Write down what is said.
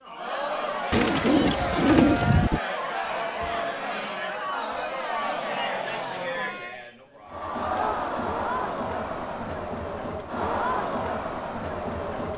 (no speech)